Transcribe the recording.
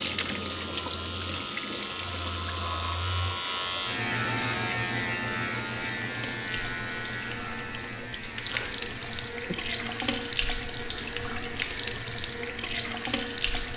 (no speech)